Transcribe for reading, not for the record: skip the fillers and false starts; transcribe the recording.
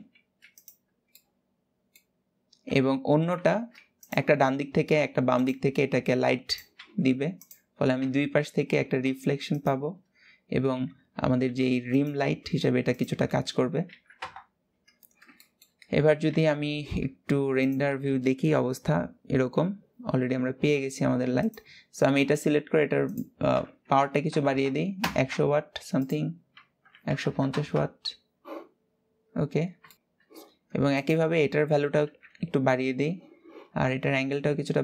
এবং অন্যটা একটা ডান দিক থেকে একটা বাম দিক থেকে এটাকে লাইট দিবে, ফলে আমি দুই পাশ থেকে একটা রিফ্লেকশন পাবো এবং আমাদের যে রিম লাইট হিসেবে এটা কিছুটা কাজ করবে। এবার যদি আমি একটু রেন্ডার ভিউ দেখি, অবস্থা এরকম অলরেডি আমরা পেয়ে গেছি আমাদের লাইট। সো আমি এটা সিলেক্ট করে এটার পাওয়ারটা কিছু বাড়িয়ে দিই, 100 ওয়াট সামথিং, 150 ওয়াট, ওকে। এবং একইভাবে এটার ভ্যালুটাও একটু বাড়িয়ে দিই আর এটার অ্যাঙ্গেলটাও কিছুটা